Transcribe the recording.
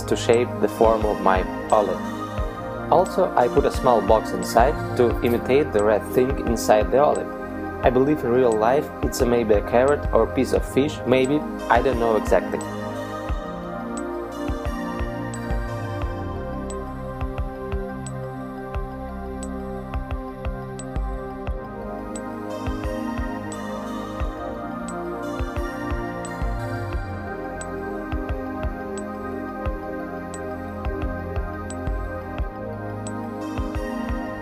to shape the form of my palette. Also, I put a small box inside to imitate the red thing inside the olive. I believe in real life it's maybe a carrot or a piece of fish, maybe, I don't know exactly.